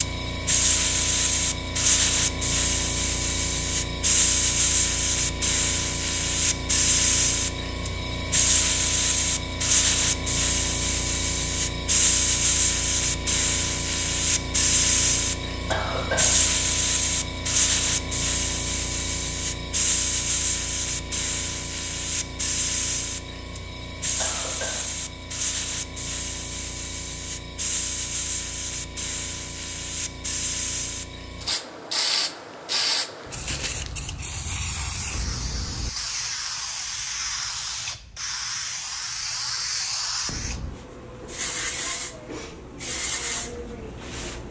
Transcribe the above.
(no speech)